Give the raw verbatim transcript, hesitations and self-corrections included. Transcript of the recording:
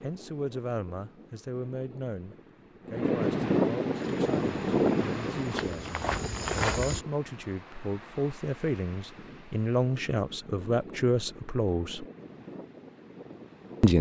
Hence the words of Alma, as they were made known, gave rise to the boldest excitement and enthusiasm, and the vast multitude poured forth their feelings in long shouts of rapturous applause.